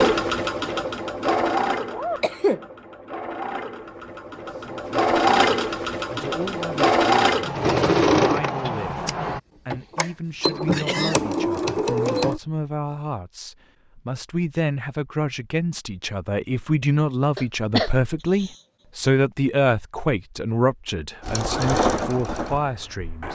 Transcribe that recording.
And even should we not love each other from the bottom of our hearts, must we then have a grudge against each other if we do not love each other perfectly? So that the earth quaked and ruptured and snorted forth fire streams,